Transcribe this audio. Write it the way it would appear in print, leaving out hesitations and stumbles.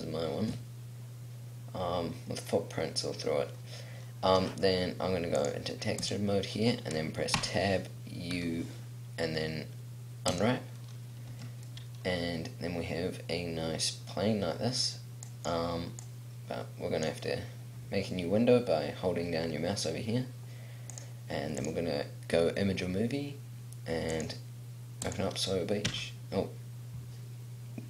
is my one. With footprints all through it. Then I'm going to go into texture mode here, and then press Tab U, and then unwrap, and then we have a nice plane like this. But we're going to have to make a new window by holding down your mouse over here, and then we're going to go Image or Movie and open up Soil Beach. Oh,